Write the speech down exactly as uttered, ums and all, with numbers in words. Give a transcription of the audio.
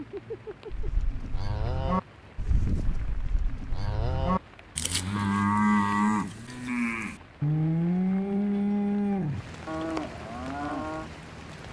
(no speech)